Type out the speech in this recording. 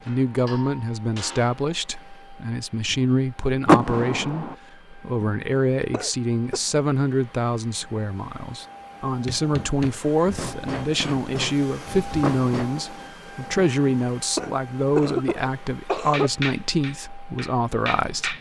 A new government has been established and its machinery put in operation over an area exceeding 700,000 square miles. On December 24th, an additional issue of 50 millions of Treasury notes like those of the Act of August 19th was authorized.